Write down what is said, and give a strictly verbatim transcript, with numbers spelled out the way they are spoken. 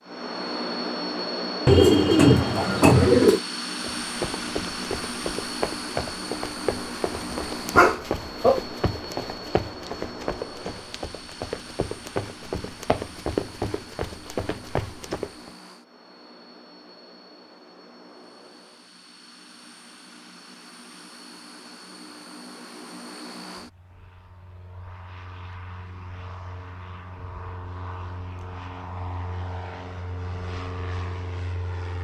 (no speech)